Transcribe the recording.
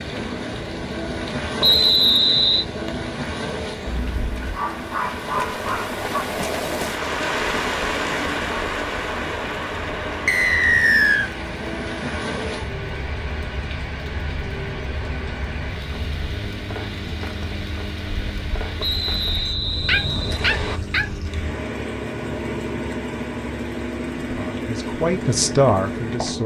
Quite the star for just